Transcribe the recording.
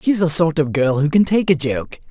He's the sort of girl who can take a joke.